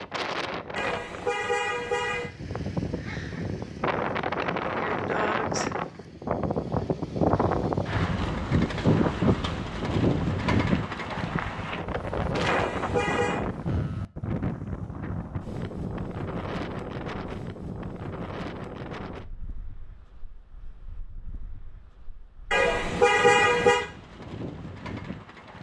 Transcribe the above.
(no speech)